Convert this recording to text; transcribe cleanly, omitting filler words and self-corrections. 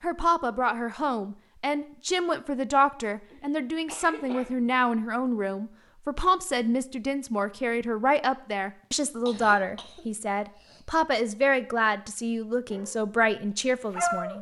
Her papa brought her home, and Jim went for the doctor, and they're doing something with her now in her own room, for Pomp said Mr. Dinsmore carried her right up there. "Precious little daughter," he said, "Papa is very glad to see you looking so bright and cheerful this morning."